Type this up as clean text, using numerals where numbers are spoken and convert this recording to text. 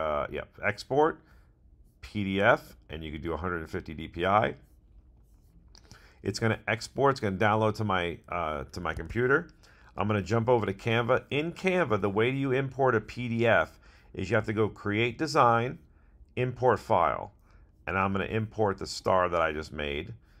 export, PDF, and you can do 150 DPI. It's going to export. It's going to download to my computer. I'm going to jump over to Canva. In Canva, the way you import a PDF is you have to go Create Design, Import File. And I'm going to import the star that I just made.